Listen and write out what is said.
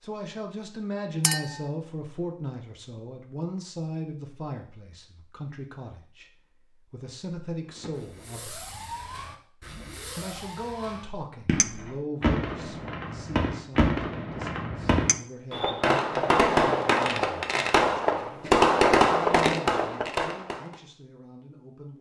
So I shall just imagine myself for a fortnight or so at one side of the fireplace of a country cottage, with a sympathetic soul opposite me. And I shall go on talking in a low voice while the sea sounds in the distance overhead. Anxiously around an open